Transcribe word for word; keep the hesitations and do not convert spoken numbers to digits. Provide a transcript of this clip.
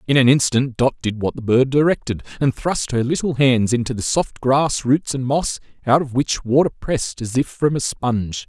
In an instant Dot did what the bird directed, and thrust her little hands into the soft grass, roots and moss, out of which water pressed as if from a sponge.